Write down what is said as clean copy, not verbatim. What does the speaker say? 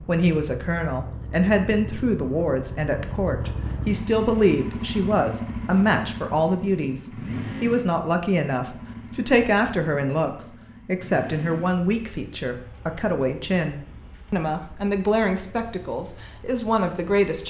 When he was a colonel and had been through the wars and at court, he still believed she was a match for all the beauties. He was not lucky enough to take after her in looks, except in her one weak feature, a cutaway chin. Cinema and the glaring spectacles is one of the greatest